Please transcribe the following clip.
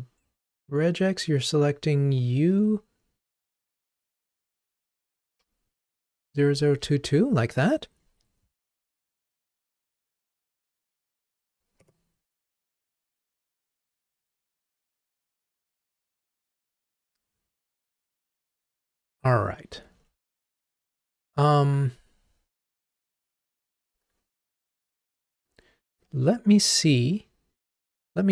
regex, you're selecting U0022 like that. All right. Let me see.